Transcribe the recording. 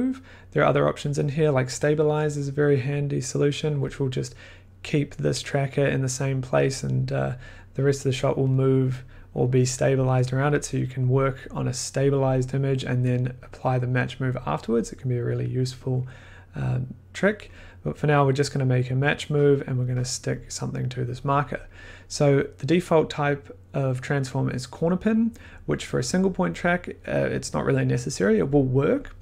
There are other options in here, like stabilize is a very handy solution, which will just keep this tracker in the same place, and the rest of the shot will move or be stabilized around it, so you can work on a stabilized image and then apply the match move afterwards. It can be a really useful trick, but for now we're just going to make a match move and we're going to stick something to this marker. So the default type of transform is corner pin, which for a single point track it's not really necessary. It will work,